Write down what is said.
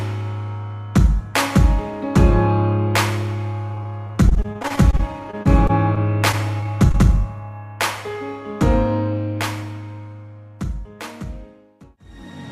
(no speech)